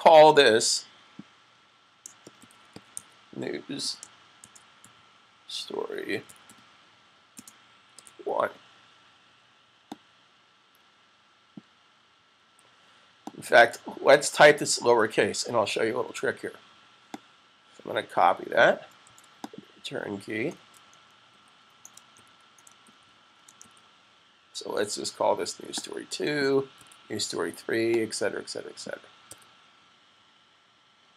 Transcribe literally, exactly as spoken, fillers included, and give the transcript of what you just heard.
call this news story one. In fact, let's type this lowercase, and I'll show you a little trick here. So I'm going to copy that, return key. So let's just call this news story two, news story three, et cetera, et cetera, et cetera.